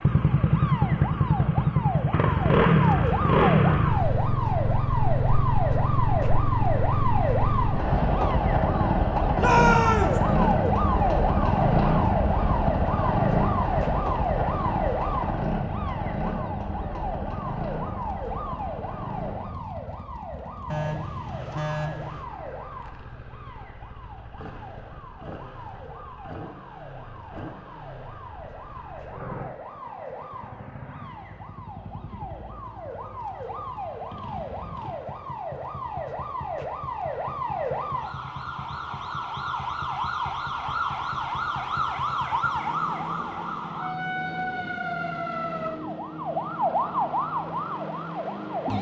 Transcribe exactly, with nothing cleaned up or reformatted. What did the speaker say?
(no speech)